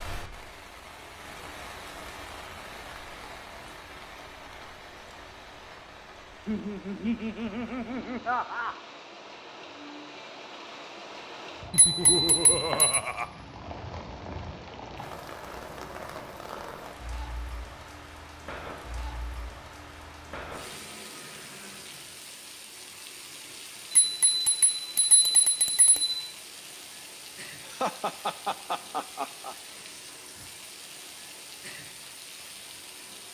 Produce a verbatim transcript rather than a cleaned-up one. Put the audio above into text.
(no speech)